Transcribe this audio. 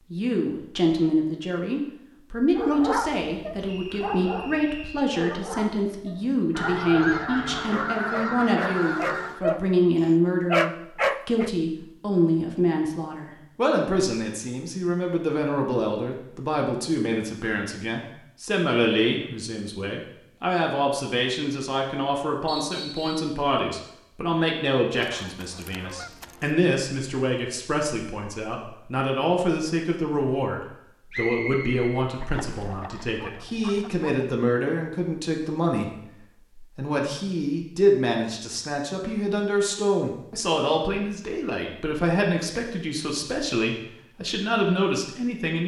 You, gentlemen of the jury, permit me to say that it would give me great pleasure to sentence you to be hanged, each and every one of you, for bringing in a murderer guilty only of manslaughter. Well, in prison, it seems, he remembered the venerable elder. The Bible, too, made its appearance again. Similarly, resumed Sway, I have observations as I can offer upon certain points and parties, but I'll make no objections, Mr. Venus. And this, Mr. Wegg expressly points out, not at all for the sake of the reward, though it would be a want of principle not to take it. He committed the murder and couldn't take the money. And what he did manage to snatch up, he hid under a stone. I saw it all plain as daylight, but if I hadn't expected you so specially, I should not have noticed anything in